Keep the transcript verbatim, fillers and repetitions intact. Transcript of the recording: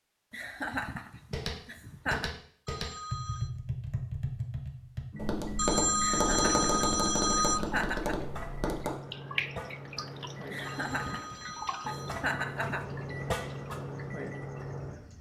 (no speech)